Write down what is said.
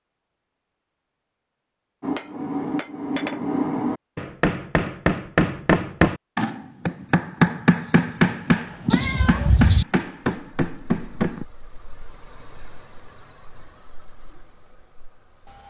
(no speech)